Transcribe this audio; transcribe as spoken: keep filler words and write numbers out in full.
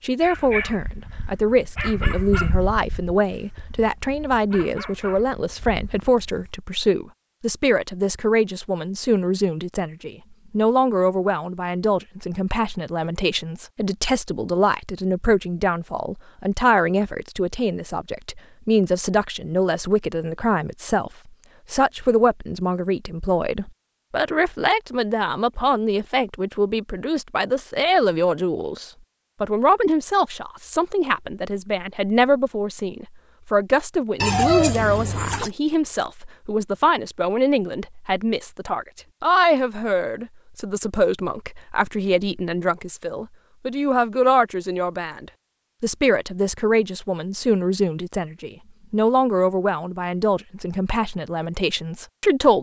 She therefore returned, at the risk even of losing her life in the way, to that train of ideas which her relentless friend had forced her to pursue. The spirit of this courageous woman soon resumed its energy. No longer overwhelmed by indulgence in compassionate lamentations, a detestable delight at an approaching downfall, untiring efforts to attain this object, means of seduction no less wicked than the crime itself. Such were the weapons Marguerite employed. "But reflect, madame, upon the effect which will be produced by the sale of your jewels." But when Robin himself shot, something happened that his band had never before seen. For a gust of wind blew his arrow aside, and he himself, who was the finest bowman in England, had missed the target. "I have heard," said the supposed monk, after he had eaten and drunk his fill, "that you have good archers in your band." The spirit of this courageous woman soon resumed its energy. No longer overwhelmed by indulgence in compassionate lamentations, Richard told